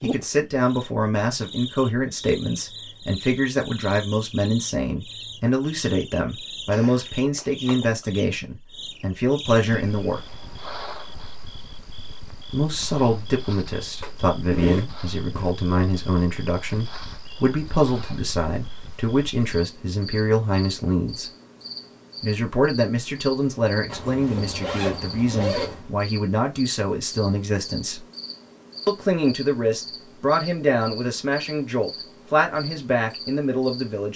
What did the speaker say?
He could sit down before a mass of incoherent statements and figures that would drive most men insane, and elucidate them by the most painstaking investigation, and feel pleasure in the work. Most subtle diplomatist, thought Vivian, as he recalled to mind his own introduction, would be puzzled to decide to which interest His Imperial Highness leans. It is reported that Mr. Tilden's letter explaining to Mr. Hewitt the reason why he would not do so is still in existence. Still clinging to the wrist brought him down with a smashing jolt, flat on his back in the middle of the village